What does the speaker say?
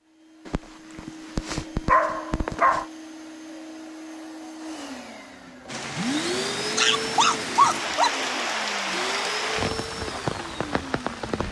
(no speech)